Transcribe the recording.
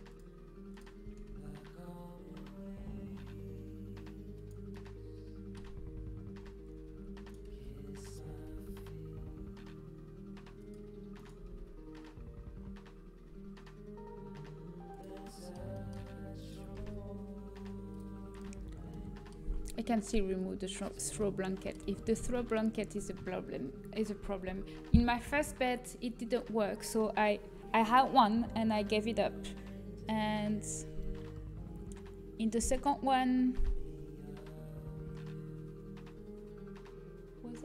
I can still remove the throw blanket if the throw blanket is a problem. In my first bet it didn't work, so I had one and I gave it up, and in the second one